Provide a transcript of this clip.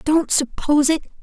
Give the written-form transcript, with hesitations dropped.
Don't suppose it.